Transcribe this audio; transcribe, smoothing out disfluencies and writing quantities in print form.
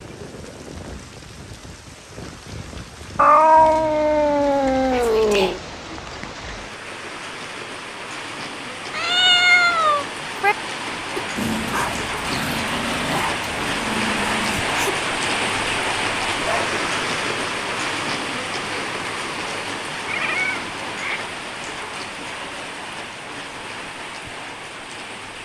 (no speech)